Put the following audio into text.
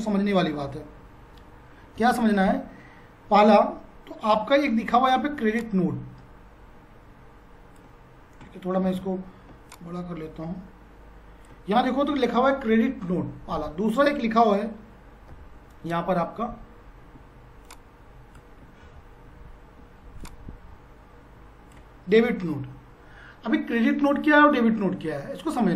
समझने वाली बात है। क्या समझना है? पहला तो आपका एक दिखा हुआ यहाँ पे क्रेडिट नोट, थोड़ा मैं इसको बड़ा कर लेता हूँ। यहाँ देखो तो लिखा हुआ है क्रेडिट नोट पहला। दूसरा एक लिखा हुआ है यहाँ पर आपका डेबिट नोट। अभी क्रेडिट नोट क्या है और डेबिट नोट क्या है इसको समझ